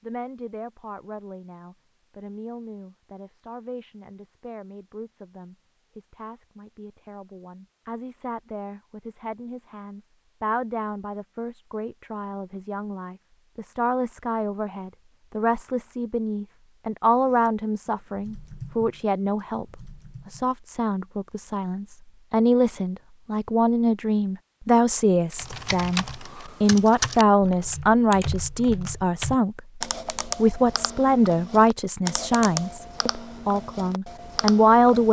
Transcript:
The men did their part readily now, but Emil knew that if starvation and despair made brutes of them, his task might be a terrible one. As he sat there, with his head in his hands, bowed down by the first great trial of his young life, the starless sky overhead, the restless sea beneath, and all around him suffering for which he had no help, a soft sound broke the silence, and he listened like one in a dream. "Thou seest, then, in what foulness unrighteous deeds are sunk, with what splendor righteousness shines." All clung, and wild